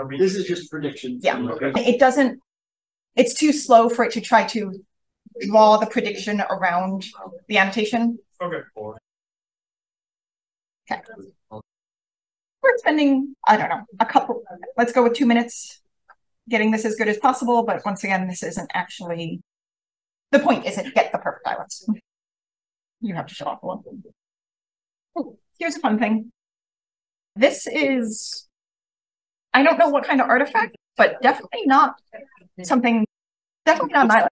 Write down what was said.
This is just predictions. Yeah. Okay. It's too slow for it to try to draw the prediction around the annotation. Okay. Okay. We're spending, I don't know, let's go with 2 minutes getting this as good as possible. But once again, this isn't actually, the point isn't to get the perfect islets. You have to shut off one. Oh, here's a fun thing. This is, I don't know what kind of artifact, but definitely not something, definitely not an islet.